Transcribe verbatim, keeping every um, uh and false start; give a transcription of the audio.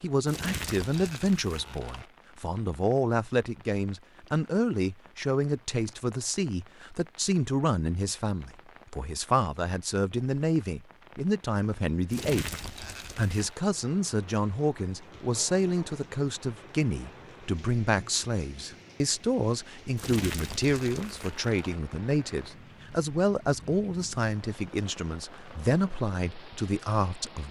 He was an active and adventurous boy, fond of all athletic games, and early showing a taste for the sea that seemed to run in his family, for his father had served in the Navy in the time of Henry the Eighth, and his cousin, Sir John Hawkins, was sailing to the coast of Guinea to bring back slaves. His stores included materials for trading with the natives, as well as all the scientific instruments then applied to the art of